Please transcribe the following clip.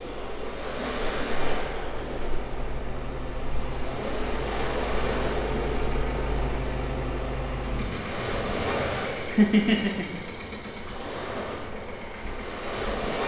(no speech)